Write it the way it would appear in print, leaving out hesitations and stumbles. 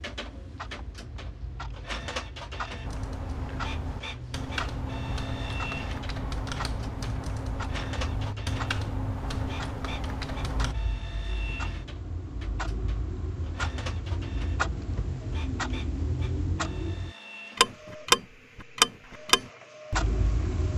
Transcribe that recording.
(no speech)